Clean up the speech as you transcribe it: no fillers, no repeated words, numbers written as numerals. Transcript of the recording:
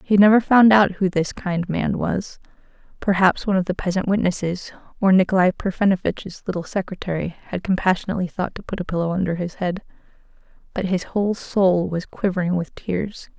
He never found out who this kind man was. Perhaps one of the peasant witnesses, or Nikolai Parfenovich's little secretary, had compassionately thought to put a pillow under his head. But his whole soul was quivering with tears.